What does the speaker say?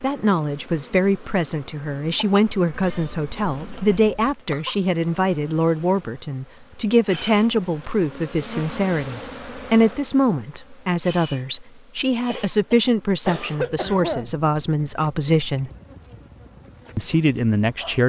That knowledge was very present to her as she went to her cousin's hotel the day after she had invited Lord Warburton to give a tangible proof of his sincerity. And at this moment, as at others, she had a sufficient perception of the sources of Osmond's opposition. Seated in the next chair